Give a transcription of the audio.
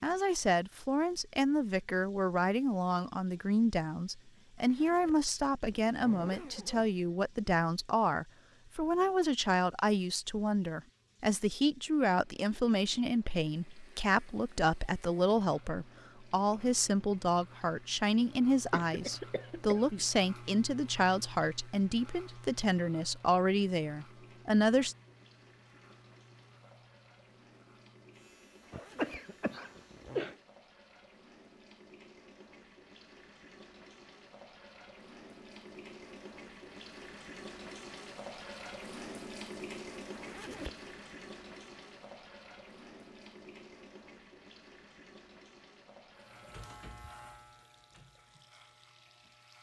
As I said, Florence and the vicar were riding along on the green downs, and here I must stop again a moment to tell you what the downs are, for when I was a child I used to wonder. As the heat drew out the inflammation and pain, Cap looked up at the little helper, all his simple dog heart shining in his eyes. The look sank into the child's heart and deepened the tenderness already there. Another